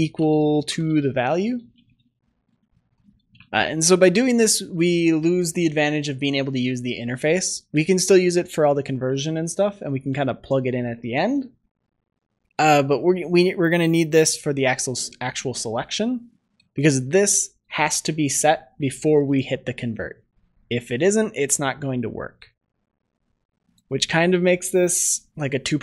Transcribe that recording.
equal to the value. And so by doing this, we lose the advantage of being able to use the interface. We can still use it for all the conversion and stuff, and we can kind of plug it in at the end. But we're going to need this for the actual selection, because this has to be set before we hit the convert. If it isn't, it's not going to work. Which kind of makes this like a two